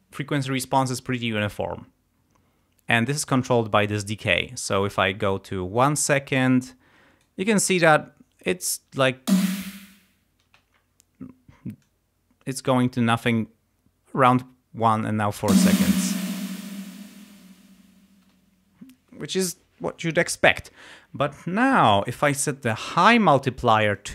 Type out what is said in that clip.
frequency response is pretty uniform. And this is controlled by this decay. So if I go to 1 second, you can see that it's like, it's going to nothing around 1 and now 4 seconds. Which is what you'd expect. But now if I set the high multiplier to